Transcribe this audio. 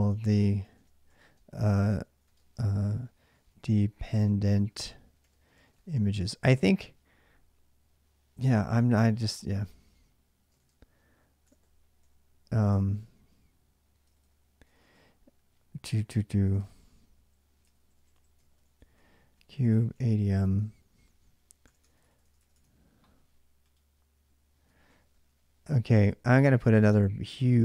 the dependent images. I think, yeah, cube ADM okay, I'm gonna put another hue